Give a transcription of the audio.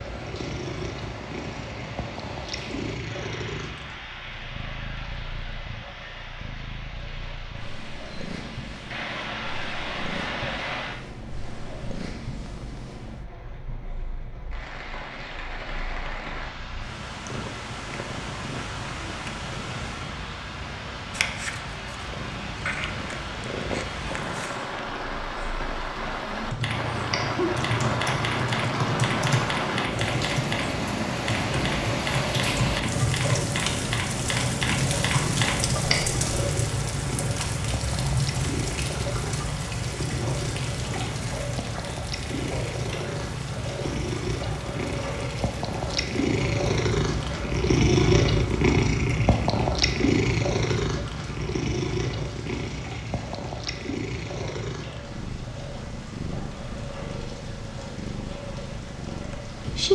(no speech)